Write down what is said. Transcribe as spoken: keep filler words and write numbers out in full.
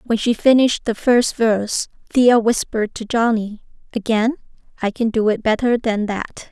When she finished the first verse, Thea whispered to Johnny, "Again? I can do it better than that."